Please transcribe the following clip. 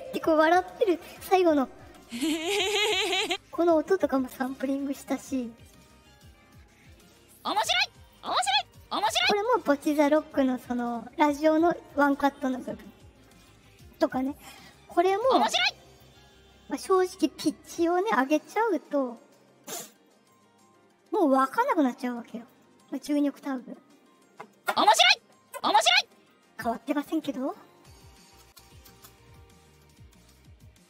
ってこう笑ってる最後のこの音とかもサンプリングしたし、面白いこれもポチザロックのそのラジオのワンカットの部分とかね、これも面白い、まあ、正直ピッチをね上げちゃうともう分かんなくなっちゃうわけよ。12オクターブ面白い変わってませんけど、